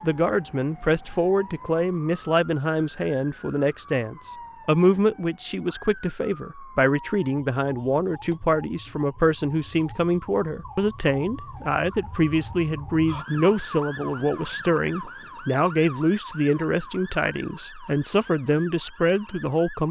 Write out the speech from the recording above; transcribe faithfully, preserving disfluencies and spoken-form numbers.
The guardsman pressed forward to claim Miss Liebenheim's hand for the next dance, a movement which she was quick to favor by retreating behind one or two parties from a person who seemed coming toward her. Was attained, I, that previously had breathed no syllable of what was stirring, now gave loose to the interesting tidings, and suffered them to spread through the whole company.